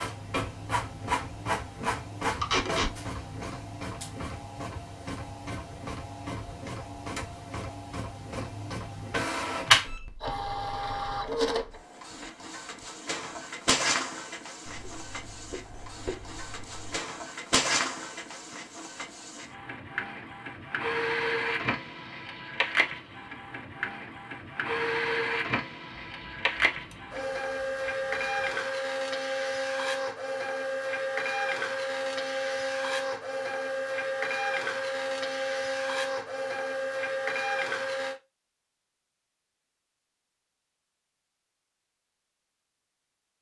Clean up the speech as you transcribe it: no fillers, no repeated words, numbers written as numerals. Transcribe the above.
(no speech)